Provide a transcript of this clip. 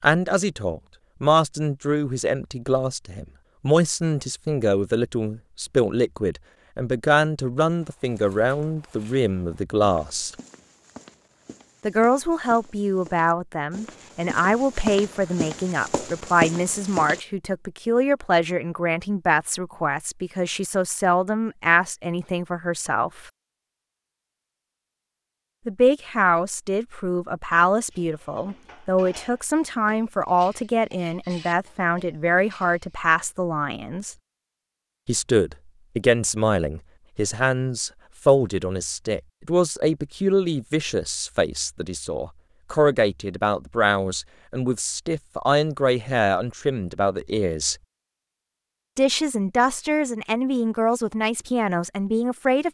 And as he talked, Marston drew his empty glass to him, moistened his finger with a little spilt liquid, and began to run the finger round the rim of the glass. "The girls will help you about them, and I will pay for the making up," replied Mrs. March, who took peculiar pleasure in granting Beth's requests because she so seldom asked anything for herself. The big house did prove a palace beautiful, though it took some time for all to get in, and Beth found it very hard to pass the Lyons. He stood, again smiling, his hands folded on his stick. It was a peculiarly vicious face that he saw, corrugated about the brows, and with stiff iron-grey hair untrimmed about the ears. "Dishes and dusters and envying girls with nice pianos and being afraid of